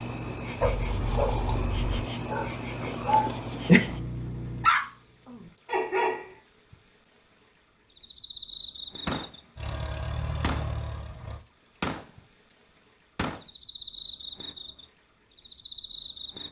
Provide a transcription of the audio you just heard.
(no speech)